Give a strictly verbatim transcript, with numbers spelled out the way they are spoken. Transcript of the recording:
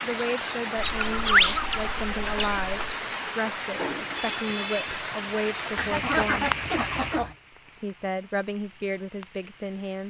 The waves showed that marine was like something alive, resting, expecting the whip of waves before a storm. Oh, he said, rubbing his beard with his big thin hands.